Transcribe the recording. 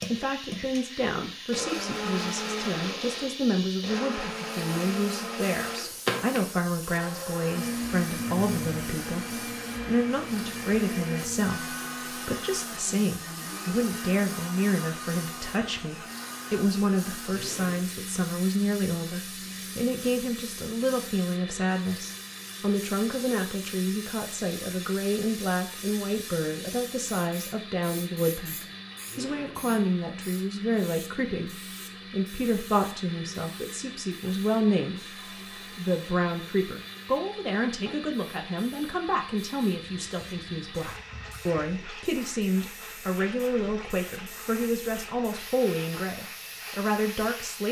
In fact, it bends down, for Seepsip uses his tail just as the members of the woodpecker family use theirs. I know Farmer Brown's boy is the friend of all the little people, and I'm not much afraid of him myself, but just the same, I wouldn't dare go near enough for him to touch me. It was one of the first signs that summer was nearly over, and it gave him just a little feeling of sadness. On the trunk of an apple tree he caught sight of a gray and black and white bird about the size of Downy the woodpecker. His way of climbing that tree was very like creeping, and Peter thought to himself that Seepsip was well named, the Brown Creeper. Go over there and take a good look at him, then come back and tell me if you still think he is black. Boy, Kitty seemed a regular little Quaker, for he was dressed almost wholly in gray, a rather dark slate